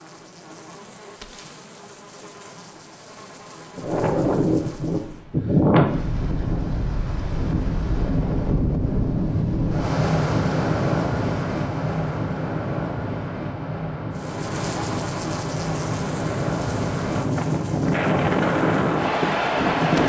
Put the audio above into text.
(no speech)